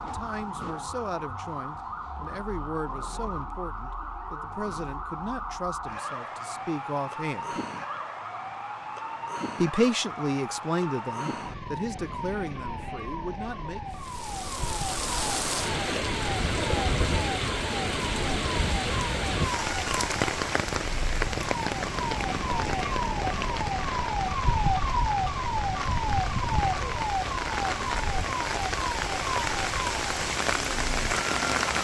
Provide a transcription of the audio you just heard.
Times were so out of joint, and every word was so important, that the president could not trust himself to speak offhand. He patiently explained to them that his declaring them free would not make